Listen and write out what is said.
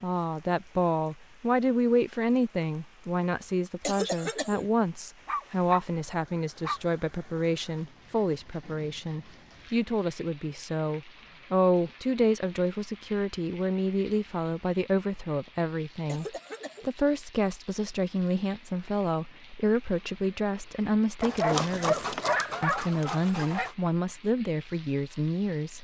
Ah, that ball! Why did we wait for anything? Why not seize the pleasure at once? How often is happiness destroyed by preparation, foolish preparation? You told us it would be so. Oh, 2 days of joyful security were immediately followed by the overthrow of everything. The first guest was a strikingly handsome fellow, irreproachably dressed and unmistakably nervous. As to know London, one must live there for years and years.